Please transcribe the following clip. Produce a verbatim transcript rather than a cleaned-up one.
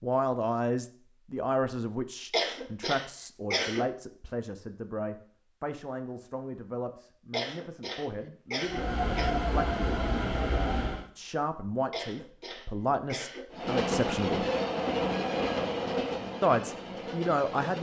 "Wild eyes, the irises of which contracts or dilates at pleasure," said Debray. "Facial angles strongly developed, magnificent forehead, liberal black beard, sharp and white teeth, politeness unexceptionable. Besides, you know, I had